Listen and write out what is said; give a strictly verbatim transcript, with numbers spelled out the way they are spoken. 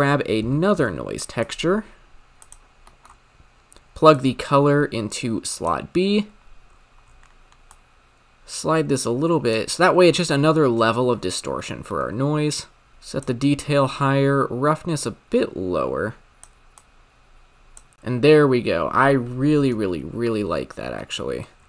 grab another noise texture, plug the color into slot B, slide this a little bit, so that way it's just another level of distortion for our noise. Set the detail higher, roughness a bit lower. And there we go. I really, really, really like that, actually.